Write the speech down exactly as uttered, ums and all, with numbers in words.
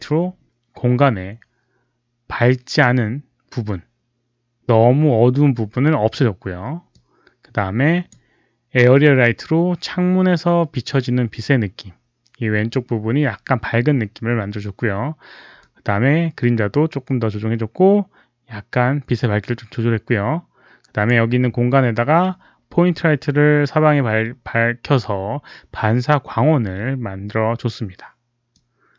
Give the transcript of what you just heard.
밑으로 공간에 밝지 않은 부분, 너무 어두운 부분을 없애줬고요. 그 다음에 에어리얼 라이트로 창문에서 비춰지는 빛의 느낌, 이 왼쪽 부분이 약간 밝은 느낌을 만들어줬고요. 그 다음에 그림자도 조금 더 조정해줬고 약간 빛의 밝기를 좀 조절했고요. 그 다음에 여기 있는 공간에다가 포인트 라이트를 사방에 발, 밝혀서 반사 광원을 만들어 줬습니다.